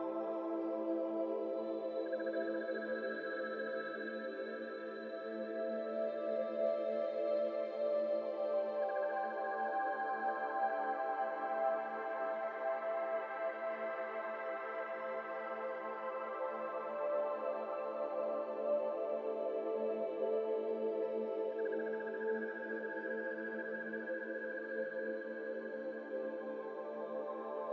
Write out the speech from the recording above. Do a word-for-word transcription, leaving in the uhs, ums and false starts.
(no speech)